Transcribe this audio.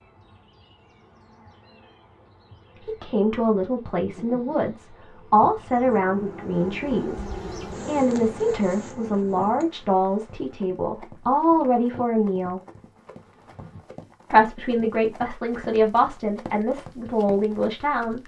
He came to a little place in the woods, all set around with green trees, and in the center was a large doll's tea table, all ready for a meal. Pressed between the great bustling city of Boston and this little old English town,